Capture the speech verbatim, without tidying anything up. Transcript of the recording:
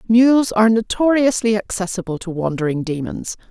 Mules are notoriously accessible to wandering demons,